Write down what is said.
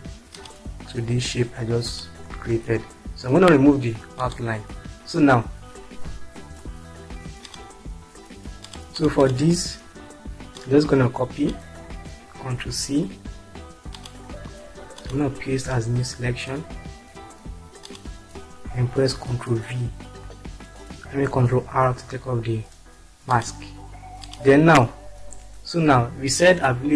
to this shape I just created. So I'm going to remove the outline. So now, so for this, I'm just going to copy, Ctrl C, I'm going to paste as new selection and press Ctrl V. Let me Ctrl R to take off the mask. Then now, so now we said ability